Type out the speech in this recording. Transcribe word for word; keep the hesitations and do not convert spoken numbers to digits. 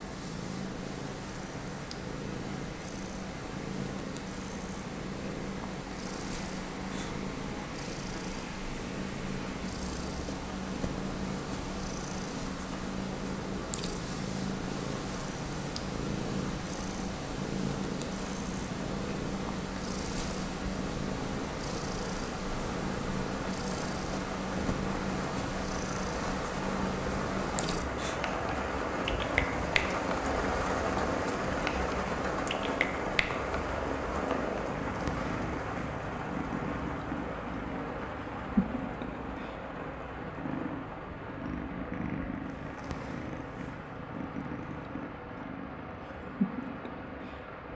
(no speech)